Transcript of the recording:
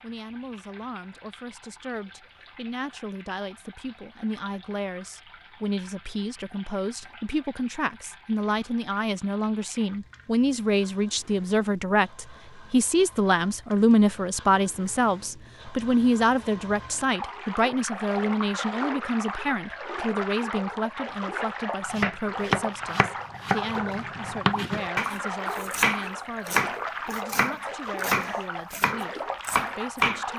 When the animal is alarmed or first disturbed, it naturally dilates the pupil and the eye glares. When it is appeased or composed, the pupil contracts and the light in the eye is no longer seen. When these rays reach the observer direct, he sees the lamps or luminiferous bodies themselves, but when he is out of their direct sight, the brightness of their illumination only becomes apparent through the rays being collected and reflected by some appropriate substance. The animal is certainly rare, as is also a 2 hands farthing, but it is not such a rare as it would appear led to believe. The base of each